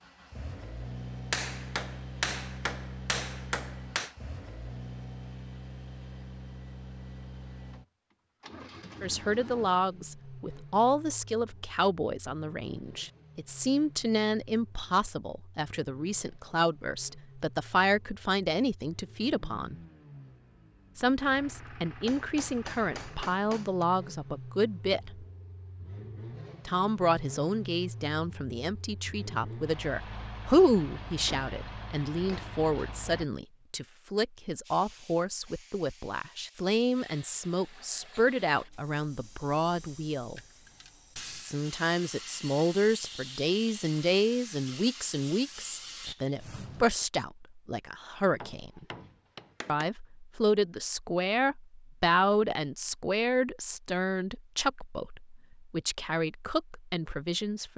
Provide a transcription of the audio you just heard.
Herded the logs with all the skill of cowboys on the range. It seemed to Nan impossible, after the recent cloudburst, that the fire could find anything to feed upon. Sometimes an increasing current piled the logs up a good bit. Tom brought his own gaze down from the empty treetop with a jerk. "Hoo!" he shouted, and leaned forward suddenly to flick his off-horse with the whiplash. Flame and smoke spurted out around the broad wheel. Sometimes it smolders for days and days and weeks, then it burst out like a hurricane. Drive floated the square, bowed and squared-sterned chuck boat, which carried cook and provisions for